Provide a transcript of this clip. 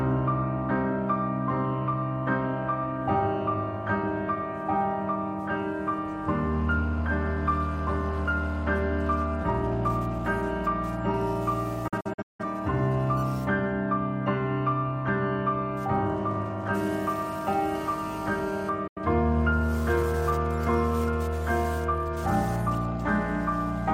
(no speech)